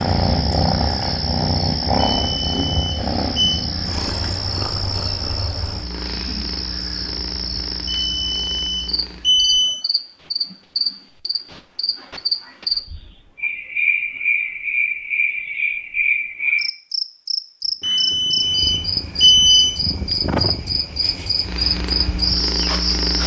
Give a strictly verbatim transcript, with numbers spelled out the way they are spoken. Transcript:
(no speech)